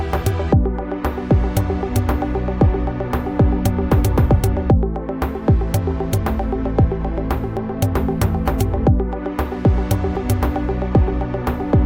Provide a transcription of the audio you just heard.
(no speech)